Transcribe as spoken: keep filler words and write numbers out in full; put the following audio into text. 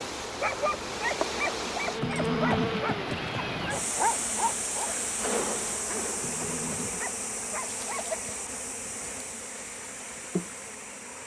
(no speech)